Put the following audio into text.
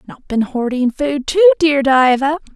Not been hoarding food too, dear Diva?